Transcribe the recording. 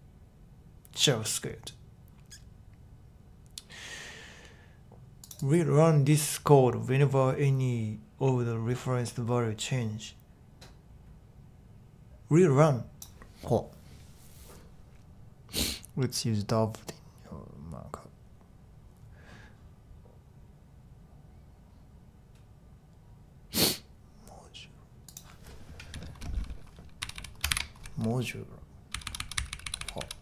JavaScript. We run this code whenever any of the reference value change. Rerun. Let's use double in your markup. Module.